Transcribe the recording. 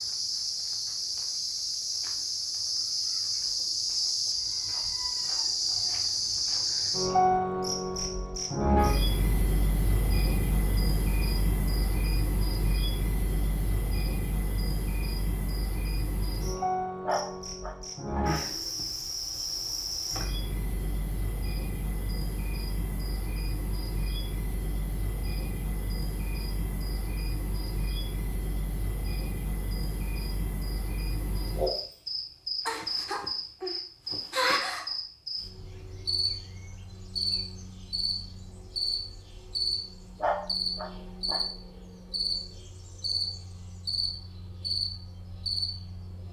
(no speech)